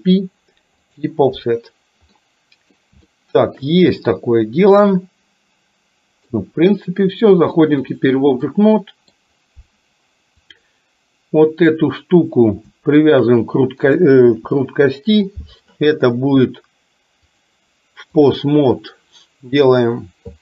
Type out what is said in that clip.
P offset. Так, есть такое дело. Ну, в принципе, все. Заходим теперь в Object Mode. Вот эту штуку привязываем к root кости. Это будет в Pose Mode. Делаем